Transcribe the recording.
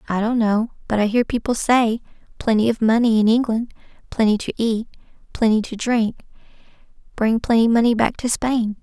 I don't know, but I hear people say, plenty of money in England, plenty to eat, plenty to drink. Bring plenty money back to Spain.